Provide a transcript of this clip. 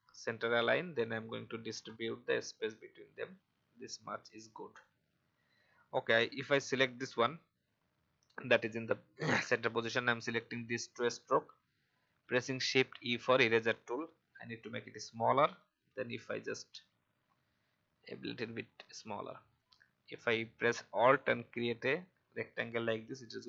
center align, then I'm going to distribute the space between them. This much is good. Okay, if I select this one that is in the center position, I'm selecting this trace stroke, pressing Shift E for eraser tool. I need to make it smaller. Then if I just a little bit smaller, if I press Alt and create a rectangle like this, it is